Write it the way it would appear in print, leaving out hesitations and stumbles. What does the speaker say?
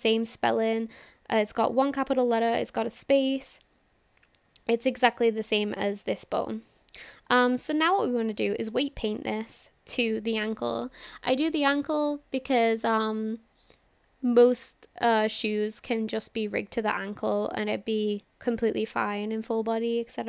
same spelling. It's got one capital letter, it's got a space. It's exactly the same as this bone. So now what we want to do is weight paint this to the ankle. I do the ankle because most shoes can just be rigged to the ankle and it'd be completely fine in full body, etc.